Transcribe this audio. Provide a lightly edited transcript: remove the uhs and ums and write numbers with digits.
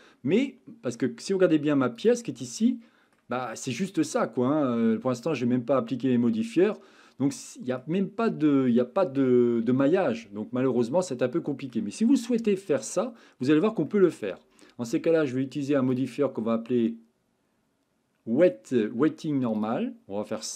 Mais, parce que si vous regardez bien ma pièce qui est ici, bah, c'est juste ça, quoi. Hein. Pour l'instant, je n'ai même pas appliqué les modifieurs. Donc, il n'y a même pas de maillage. Donc, malheureusement, c'est un peu compliqué. Mais si vous souhaitez faire ça, vous allez voir qu'on peut le faire. Dans ces cas-là, je vais utiliser un modifieur qu'on va appeler Wetting Normal. On va faire